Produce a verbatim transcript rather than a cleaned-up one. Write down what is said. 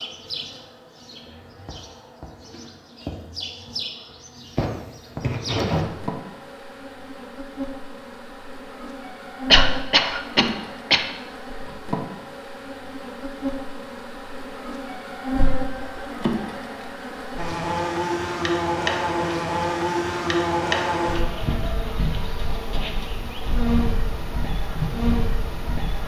(no speech)